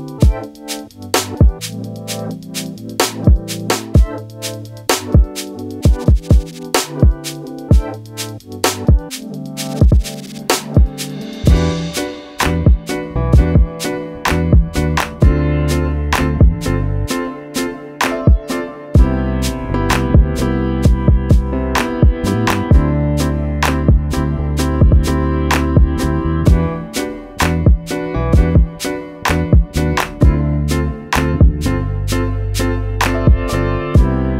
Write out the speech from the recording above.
(no speech)